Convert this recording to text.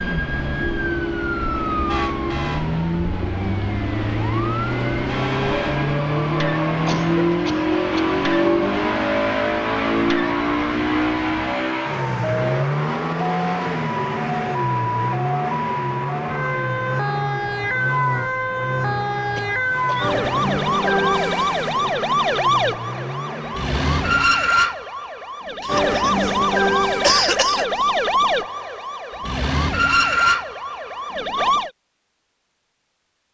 (no speech)